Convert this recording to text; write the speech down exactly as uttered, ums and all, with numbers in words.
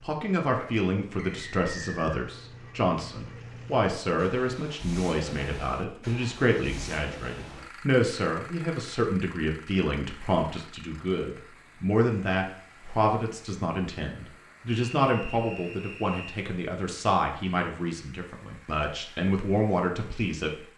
Talking of our feeling for the distresses of others. Johnson. Why, sir, there is much noise made about it, but it is greatly exaggerated. No, sir, we have a certain degree of feeling to prompt us to do good. More than that, Providence does not intend. It is not improbable that if one had taken the other side, he might have reasoned differently. Much, and with warm water to please it,